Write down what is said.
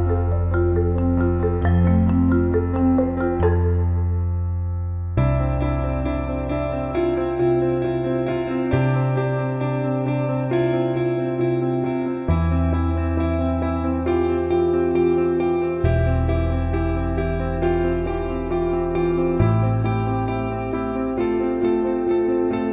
(no speech)